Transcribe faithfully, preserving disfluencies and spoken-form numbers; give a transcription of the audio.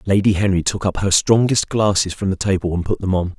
Lady Henry took up her strongest glasses from the table and put them on.